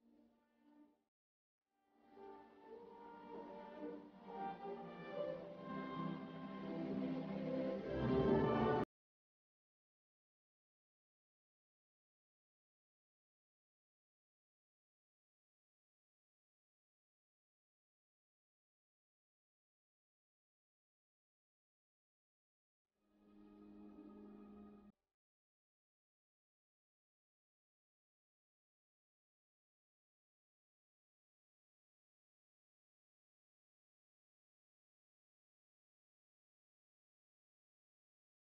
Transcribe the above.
(no speech)